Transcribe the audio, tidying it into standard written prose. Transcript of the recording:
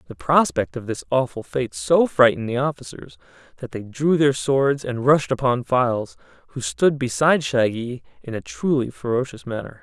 The prospect of this awful fate so frightened the officers that they drew their swords and rushed upon Files, who stood beside Shaggy in a truly ferocious manner.